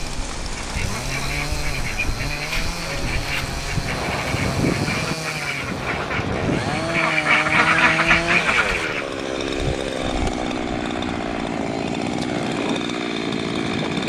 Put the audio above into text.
(no speech)